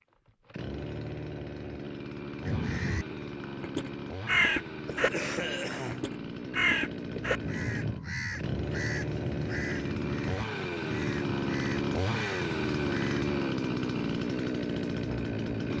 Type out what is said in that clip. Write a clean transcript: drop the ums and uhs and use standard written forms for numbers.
(no speech)